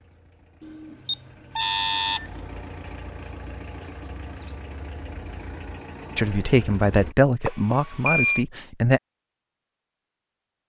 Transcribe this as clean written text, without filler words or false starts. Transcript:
To be taken by that delicate mock modesty and that